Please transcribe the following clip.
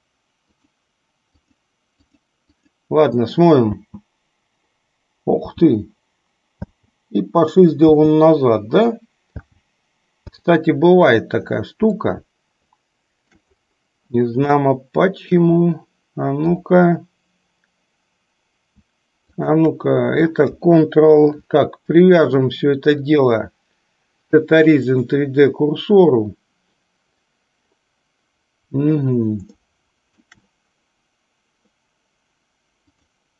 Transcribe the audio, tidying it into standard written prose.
Ладно, смоем. Ух ты. И пошиздил он назад, да? Кстати, бывает такая штука. Не знамо почему. А ну-ка. А ну-ка, это Ctrl. Так, привяжем все это дело к Horizon 3D курсору. Угу.